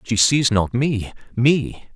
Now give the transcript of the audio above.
She sees not me, me.